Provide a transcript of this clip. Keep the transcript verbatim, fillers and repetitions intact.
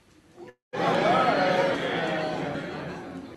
(no speech)